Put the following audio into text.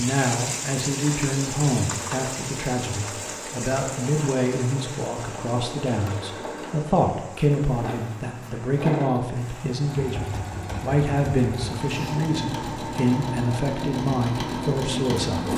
Now, as he returned home after the tragedy, about midway in his walk across the downs, a thought came upon him that the breaking off of his engagement might have been sufficient reason in an affected mind for suicide.